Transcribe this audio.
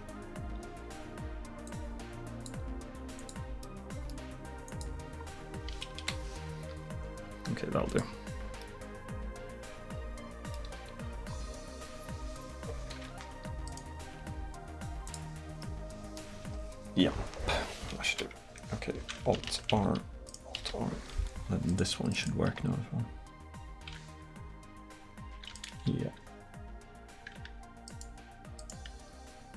Okay, that'll do. Yeah, that should do it. Okay, Alt-R, Alt-R. Then this one should work now as well. Yeah.